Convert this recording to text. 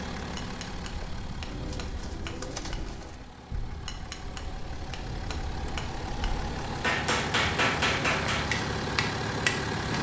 (no speech)